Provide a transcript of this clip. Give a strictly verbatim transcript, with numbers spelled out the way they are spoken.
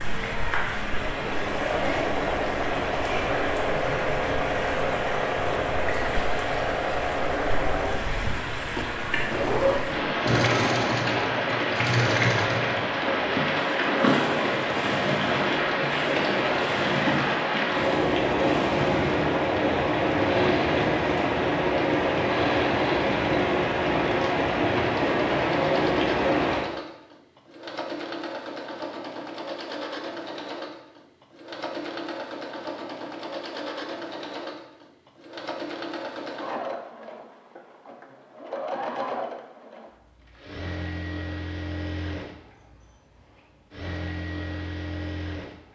(no speech)